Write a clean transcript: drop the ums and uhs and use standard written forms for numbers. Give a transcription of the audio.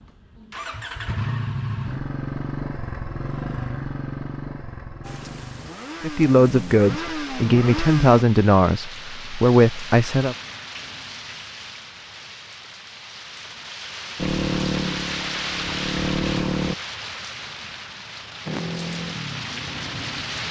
$50 loads of goods, and gave me 10,000 dinars, wherewith I set up.